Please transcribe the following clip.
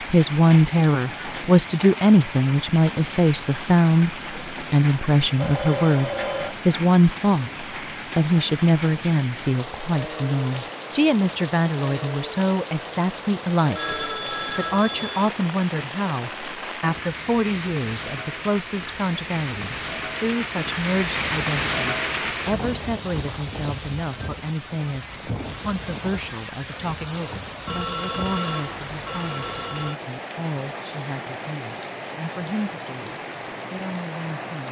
His one terror was to do anything which might efface the sound and impression of her words. His one thought, that he should never again feel quite alone. She and Mr. van der Luyden were so exactly alike that Archer often wondered how, after 40 years of the closest conjugality, two such merged identities ever separated themselves enough for anything as controversial as a talking over. But it was long enough for her silence to communicate all she had to say, and for him to feel that only one thing